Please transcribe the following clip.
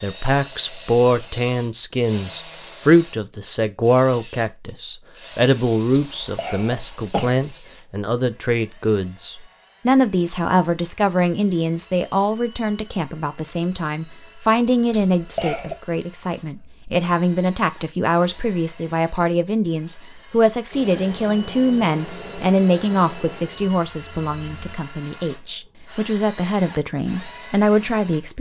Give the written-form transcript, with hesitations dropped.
Their packs bore tanned skins, fruit of the saguaro cactus, edible roots of the mescal plant, and other trade goods. None of these, however, discovering Indians, they all returned to camp about the same time, finding it in a state of great excitement, it having been attacked a few hours previously by a party of Indians, who had succeeded in killing 2 men and in making off with 60 horses belonging to Company H, which was at the head of the train, and I would try the experience.